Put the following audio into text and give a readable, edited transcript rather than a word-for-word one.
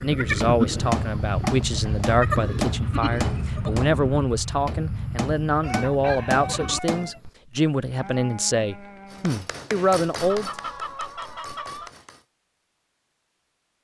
Niggers is always talking about witches in the dark by the kitchen fire, but whenever one was talking and letting on to know all about such things, Jim would happen in and say, "You're rubbing old